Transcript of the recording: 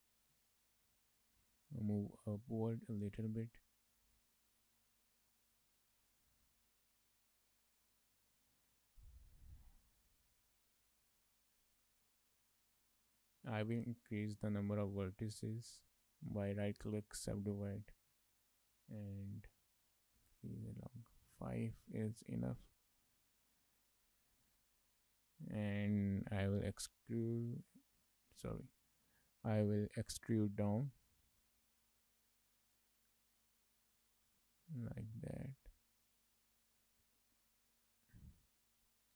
Move upward a little bit. I will increase the number of vertices by right click subdivide, and along 5 is enough, and I will extrude down like that.